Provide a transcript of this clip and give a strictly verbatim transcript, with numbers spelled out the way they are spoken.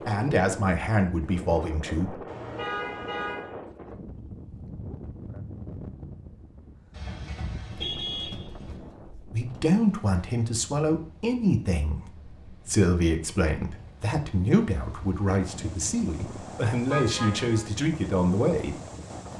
And as my hand would be falling too, we don't want him to swallow anything, Sylvie explained. That no doubt would rise to the ceiling, unless you chose to drink it on the way.